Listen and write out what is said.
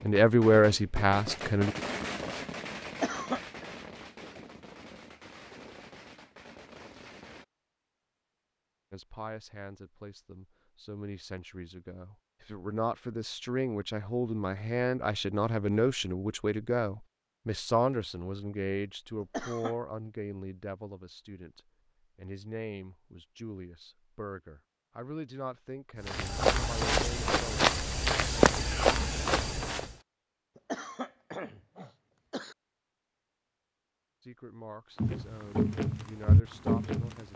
and everywhere as he passed, Kennedy as pious hands had placed them so many centuries ago. If it were not for this string which I hold in my hand, I should not have a notion of which way to go. Miss Saunderson was engaged to a poor, ungainly devil of a student, and his name was Julius Berger. I really do not think, Kennedy, secret marks of his own. You neither stopped nor hesitated.